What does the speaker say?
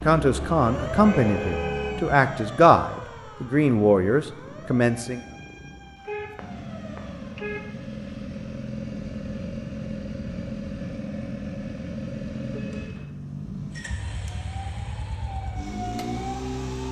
Kantos Kan accompanied him to act as guide, the green warriors commencing.